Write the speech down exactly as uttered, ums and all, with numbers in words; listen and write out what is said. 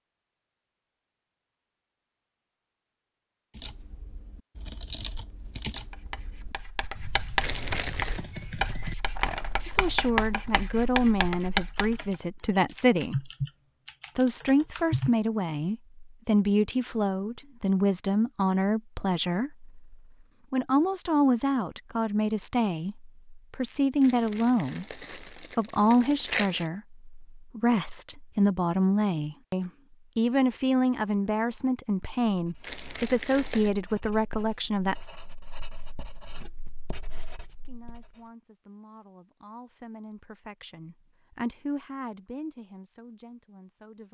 So assured that good old man of his brief visit to that city. Though strength first made a way, then beauty flowed, then wisdom, honor, pleasure. When almost all was out, God made a stay, perceiving that alone of all his treasure, rest in the bottom lay. Even a feeling of embarrassment and pain is associated with the recollection of that recognized once as the model of all feminine perfection, and who had been to him so gentle and so devoted.